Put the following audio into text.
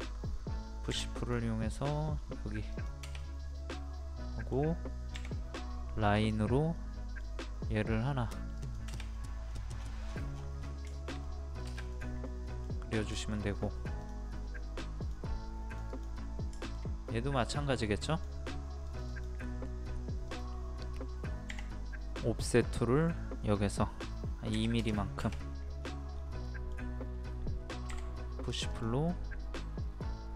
푸시풀을 이용해서 여기 하고 라인으로 얘를 하나 그려주시면 되고, 얘도 마찬가지겠죠? 옵셋 툴을 여기서 2mm만큼 푸시풀로